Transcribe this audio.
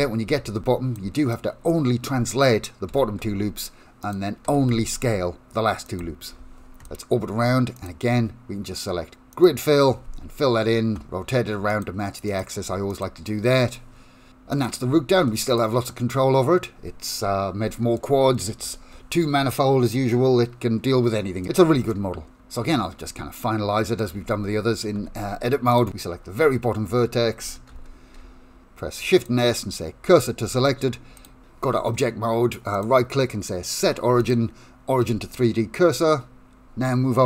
When you get to the bottom, you do have to only translate the bottom 2 loops and then only scale the last 2 loops. Let's orbit around, and again we can just select grid fill and fill that in, rotate it around to match the axis. I always like to do that. And that's the root down. We still have lots of control over it. It's made from all quads, it's 2 manifold as usual, it can deal with anything. It's a really good model. So again, I'll just kind of finalize it as we've done with the others. In edit mode, we select the very bottom vertex, press Shift and S and say cursor to selected. Go to object mode, right click and say set origin, origin to 3D cursor. Now move over